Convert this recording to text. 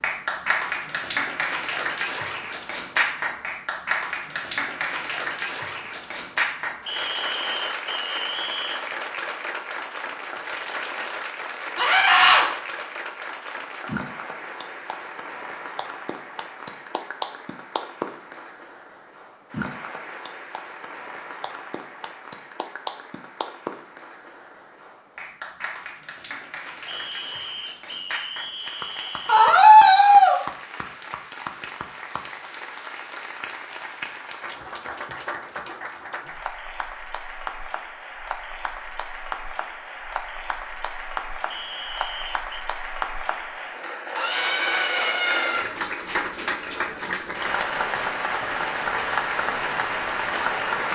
(no speech)